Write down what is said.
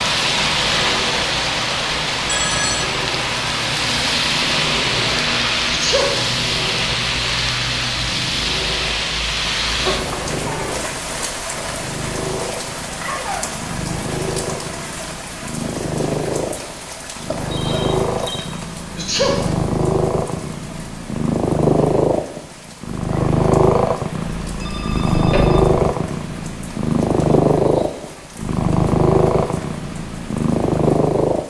(no speech)